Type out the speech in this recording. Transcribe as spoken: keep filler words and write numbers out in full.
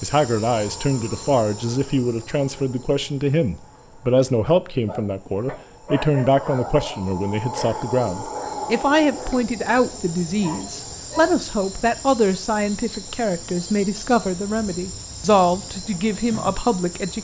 His haggard eyes turned to Defarge as if he would have transferred the question to him, but as no help came from that quarter, they turned back on the questioner when they had sought the ground. If I have pointed out the disease, let us hope that other scientific characters may discover the remedy. Resolved to give him a public education.